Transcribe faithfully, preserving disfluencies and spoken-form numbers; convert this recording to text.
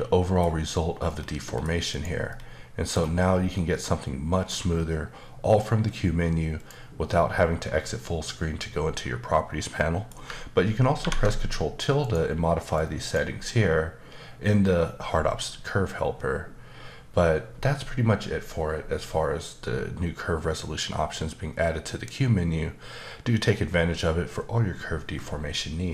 the overall result of the deformation here. And so now you can get something much smoother, all from the Q menu, without having to exit full screen to go into your properties panel. But you can also press Control tilde and modify these settings here in the HardOps curve helper. But that's pretty much it for it as far as the new curve resolution options being added to the Q menu. Do take advantage of it for all your curve deformation needs.